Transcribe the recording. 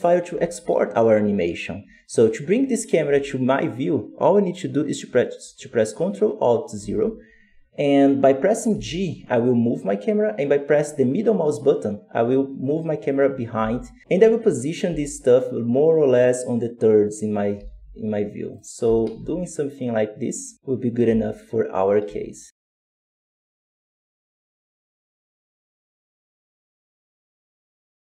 file to export our animation. So to bring this camera to my view, all we need to do is to press Ctrl-Alt-0. And by pressing G, I will move my camera, and by pressing the middle mouse button, I will move my camera behind, and I will position this stuff more or less on the thirds in my view. So doing something like this will be good enough for our case.